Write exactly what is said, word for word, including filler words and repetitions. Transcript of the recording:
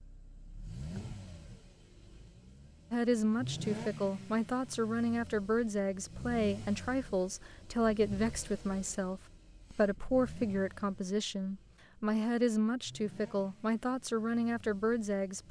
Head is much too fickle. My thoughts are running after birds' eggs, play, and trifles, till I get vexed with myself. But a poor figure at composition. My head is much too fickle. My thoughts are running after birds' eggs,